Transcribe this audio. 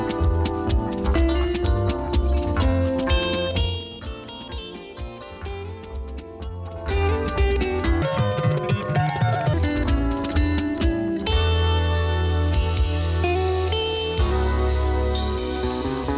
(no speech)